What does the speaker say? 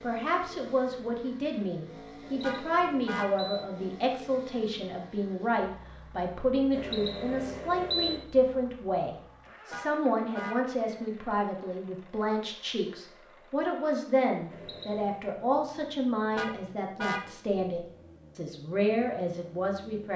Perhaps it was what he did mean. He deprived me, however, of the exultation of being right by putting the truth in a slightly different way. Some one had once asked me privately, with blanched cheeks, what it was then that after all such a mind as that left standing, as rare as it was refreshing.